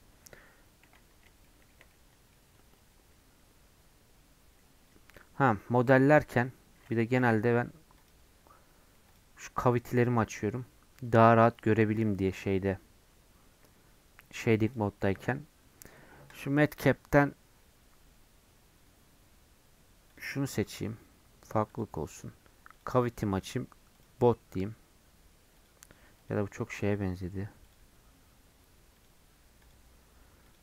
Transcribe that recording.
Modellerken bir de genelde ben şu cavity'lerimi açıyorum. Daha rahat görebileyim diye shading moddayken. Şu Madcap'ten şunu seçeyim. Farklılık olsun. Cavity'mi açayım. Bot diyeyim. Ya da bu çok şeye benzedi.